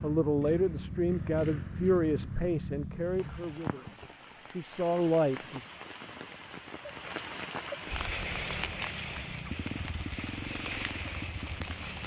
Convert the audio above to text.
A little later the stream gathered furious pace and carried her with her. She saw light.